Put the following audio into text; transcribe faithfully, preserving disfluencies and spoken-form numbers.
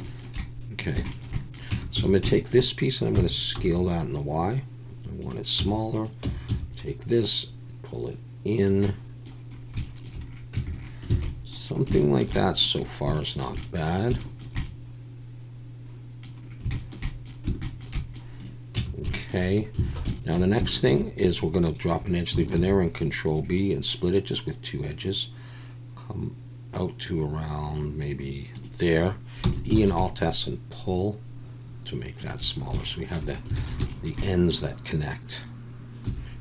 Okay, so I'm going to take this piece and I'm going to scale that in the Y. I want it smaller. Take this, pull it in. Something like that so far is not bad. Okay, now the next thing is we're going to drop an edge loop in there and Control B and split it just with two edges. Come out to around maybe there. E and Alt S and pull to make that smaller so we have the, the ends that connect.